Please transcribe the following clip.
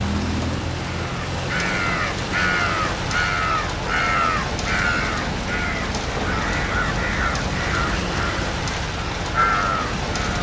(no speech)